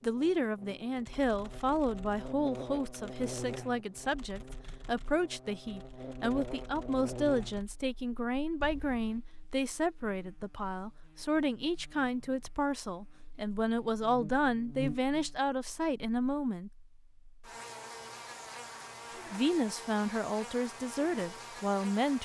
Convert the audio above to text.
The leader of the ant hill, followed by whole hosts of his six-legged subjects, approached the heap, and with the utmost diligence, taking grain by grain, they separated the pile, sorting each kind to its parcel, and when it was all done, they vanished out of sight in a moment. Venus found her altars deserted, while men